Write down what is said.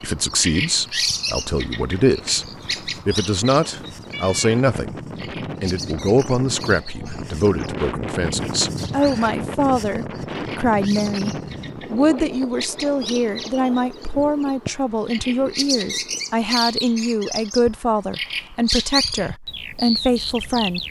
If it succeeds, I'll tell you what it is. If it does not, I'll say nothing, and it will go up on the scrap heap devoted to broken fancies. Oh, my father, cried Mary, would that you were still here, that I might pour my trouble into your ears. I had in you a good father, and protector, and faithful friend.